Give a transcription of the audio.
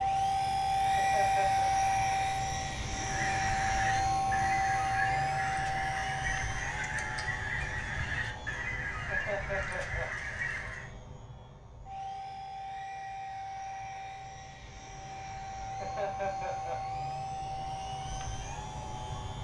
(no speech)